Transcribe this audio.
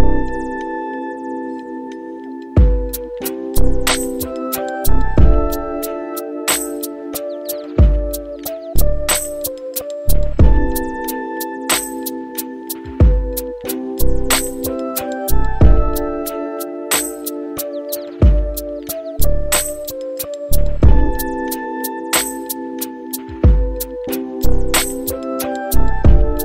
(no speech)